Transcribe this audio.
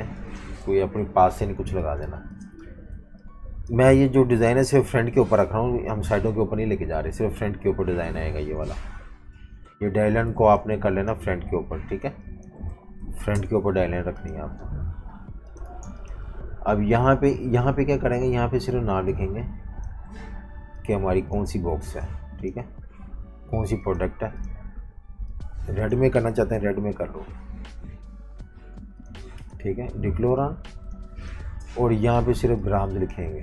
कोई अपनी पास से नहीं कुछ लगा देना। मैं ये जो डिज़ाइन है सिर्फ फ्रंट के ऊपर रख रहा हूँ, हम साइडों के ऊपर नहीं लेके जा रहे, सिर्फ फ्रंट के ऊपर डिज़ाइन आएगा ये वाला। ये डायलाइन को आपने कर लेना फ्रंट के ऊपर, ठीक है, फ्रंट के ऊपर डायलाइन रखनी है आपको। अब यहाँ पे क्या करेंगे, यहाँ पे सिर्फ नाम लिखेंगे कि हमारी कौन सी बॉक्स है, ठीक है, कौन सी प्रोडक्ट है। रेड में करना चाहते हैं रेड में कर लो, ठीक है, डिक्लोर ऑन। और यहाँ पे सिर्फ ग्राम्स लिखेंगे,